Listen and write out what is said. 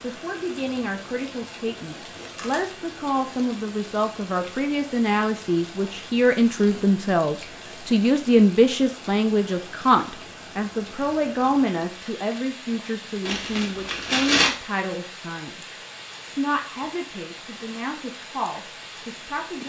Before beginning our critical treatment, let us recall some of the results of our previous analyses which here intrude themselves, to use the ambitious language of Kant, as the prolegomena to every future solution which claims the title of science. Do not hesitate to denounce as false this proposition